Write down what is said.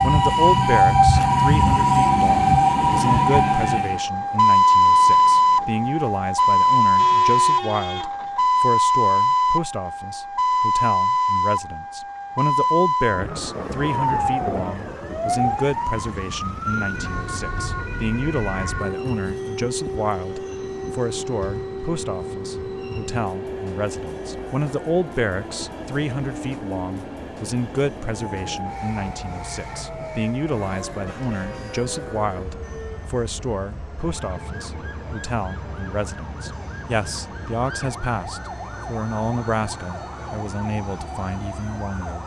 One of the old barracks, 300 feet long, was in good preservation in 1906, being utilized by the owner, Joseph Wild, for a store, post office, hotel, and residence. One of the old barracks, 300 feet long, was in good preservation in 1906, being utilized by the owner, Joseph Wild, for a store, post office, hotel, and residence. One of the old barracks, 300 feet long, was in good preservation in 1906, being utilized by the owner, Joseph Wild, for a store, post office, hotel, and residence. Yes, the ox has passed, for in all Nebraska I was unable to find even one more.